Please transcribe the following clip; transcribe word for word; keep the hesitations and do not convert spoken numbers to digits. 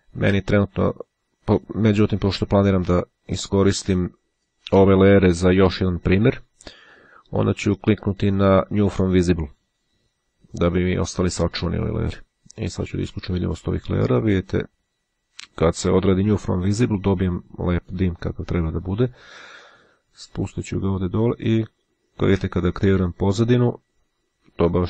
Meni trenutno, po, međutim, pošto planiram da iskoristim ove lejere za još jedan primjer, onda ću kliknuti na New from Visible, da bi mi ostali sačuvani ovi lejeri. I sad ću da isključim vidljivost ovih lejera. Vidite, kad se odredi New from Visible, dobijem lep dim kakav treba da bude. Spustit ću ga ovdje dole i vidite, kada aktiviram pozadinu, to baš